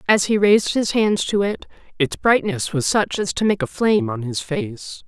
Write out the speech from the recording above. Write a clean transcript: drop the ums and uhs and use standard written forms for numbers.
As he raised his hands to it, its brightness was such as to make a flame on his face.